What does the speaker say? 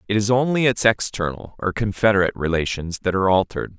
It is only its external or confederate relations that are altered.